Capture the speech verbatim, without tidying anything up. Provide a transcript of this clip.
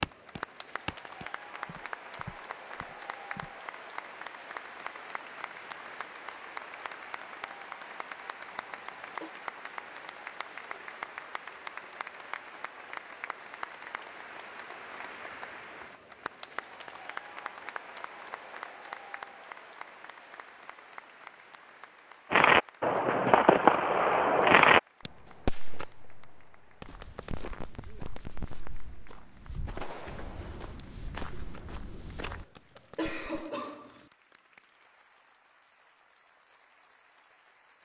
(no speech)